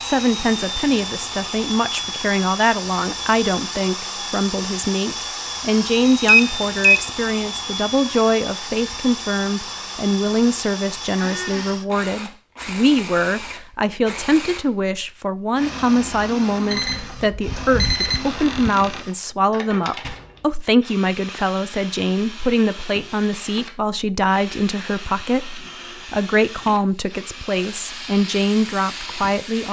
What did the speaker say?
7/10 a penny of this stuff ain't much for carrying all that along, I don't think," grumbled his mate, and Jane's young porter experienced the double joy of faith confirmed and willing service generously rewarded. We were. I feel tempted to wish for one homicidal moment that the earth would open her mouth and swallow them up. "Oh, thank you, my good fellow," said Jane, putting the plate on the seat while she dived into her pocket. A great calm took its place, and Jane dropped quietly